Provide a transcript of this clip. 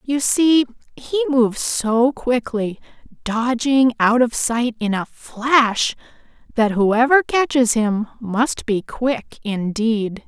You see, he moved so quickly, dodging out of sight in a flash, that whoever catches him must be quick indeed.